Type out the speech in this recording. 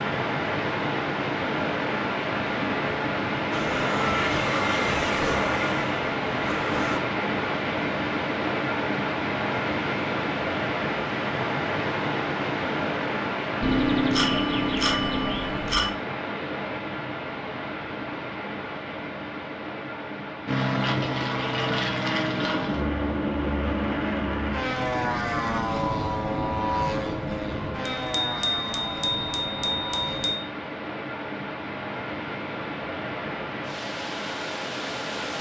(no speech)